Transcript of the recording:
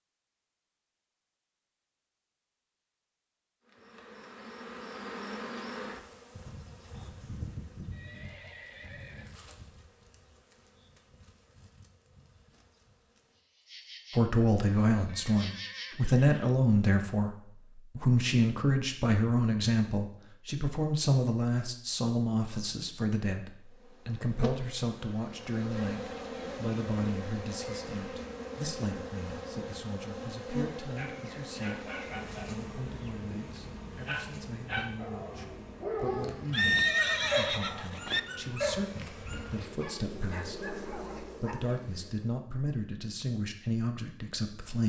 Foretold a violent storm. With Annette alone, therefore, whom she encouraged by her own example, she performed some of the last solemn offices for the dead, and compelled herself to watch during the night by the body of her deceased aunt. "This light, lady," said the soldier, "has appeared tonight, as you see it, on the point of my legs, ever since I have been on the watch. But what it means," she continued. She was certain that a footstep passed, but the darkness did not permit her to distinguish any object except the flame.